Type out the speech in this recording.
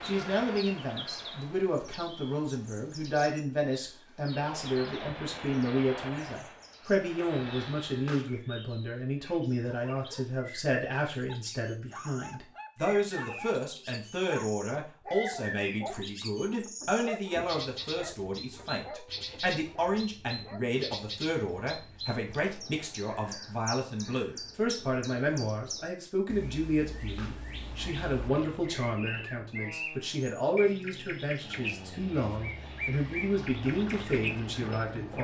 She is now living in Venice, the widow of Count de Rosenberg, who died in Venice ambassador of the Empress Queen Maria Theresa. Crébillon was much amused with my blunder, and he told me that I ought to have said after instead of behind. Those of the first and third order also may be pretty good, only the yellow of the first order is faint, and the orange and red of the third order have a great mixture of violet and blue. First part of my memoirs, I have spoken of Juliet's beauty. She had a wonderful charm in her countenance, but she had already used her advantages too long, and her beauty was beginning to fade when she arrived in France.